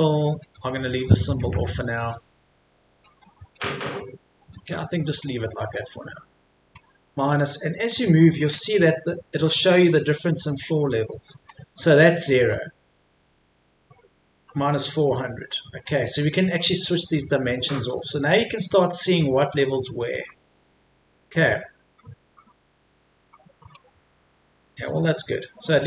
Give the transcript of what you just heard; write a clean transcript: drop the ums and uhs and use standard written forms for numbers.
I'm going to leave the symbol off for now. Okay, I think just leave it like that for now. Minus, and as you move, you'll see that it'll show you the difference in floor levels. So that's 0. Minus 400. Okay, so we can actually switch these dimensions off. So now you can start seeing what levels where. Okay. Yeah, well, that's good. So at least